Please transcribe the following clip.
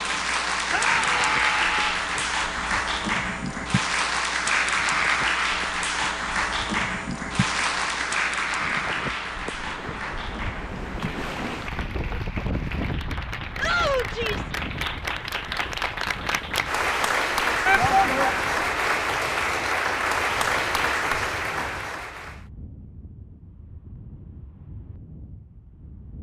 (no speech)